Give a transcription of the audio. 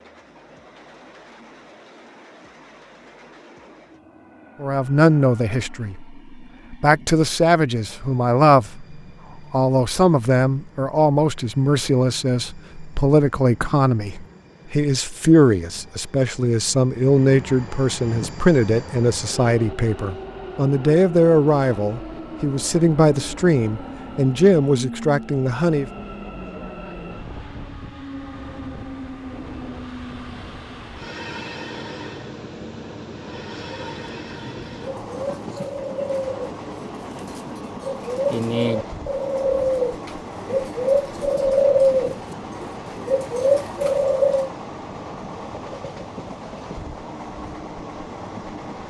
whereof none know the history. Back to the savages whom I love, although some of them are almost as merciless as political economy. He is furious, especially as some ill-natured person has printed it in a society paper. On the day of their arrival, he was sitting by the stream, and Jim was extracting the honey. Ini